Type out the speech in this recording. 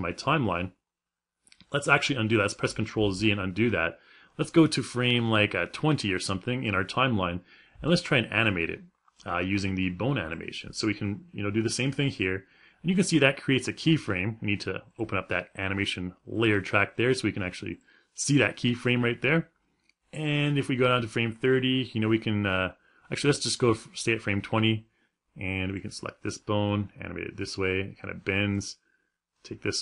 my timeline. Let's actually undo that. Let's press Control Z and undo that. Let's go to frame like 20 or something in our timeline, and let's try and animate it using the bone animation. So we can do the same thing here, and you can see that creates a keyframe. We need to open up that animation layer track there so we can actually see that keyframe right there. And if we go down to frame 30, we can actually, let's just go stay at frame 20, and we can select this bone, animate it this way. It kind of bends. Take this